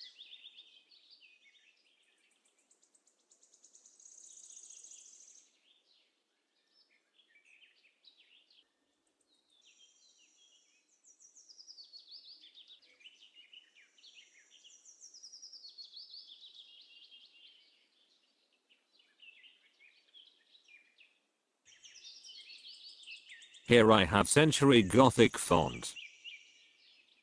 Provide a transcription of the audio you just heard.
Here I have Century Gothic font.